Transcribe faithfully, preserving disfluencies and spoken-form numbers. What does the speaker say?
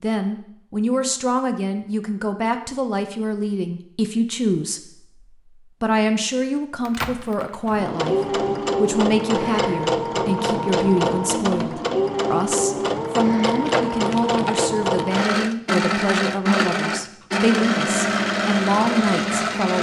Then, when you are strong again, you can go back to the life you are leading, if you choose. But I am sure you will come to prefer a quiet life, which will make you happier and keep your beauty unspoiled. For us, from the moment we can no longer serve the vanity or the pleasure of our lovers, they leave us, and long nights follow